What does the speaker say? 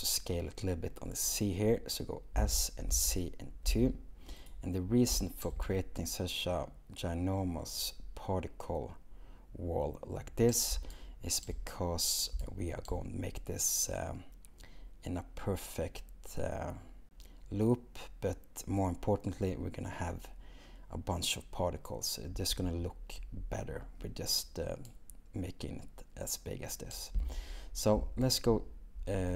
to scale it a little bit on the C here. So go S and C and 2. And the reason for creating such a ginormous particle wall like this is because we are going to make this in a perfect loop, but more importantly we're going to have a bunch of particles. It's just going to look better with just making it as big as this. So let's go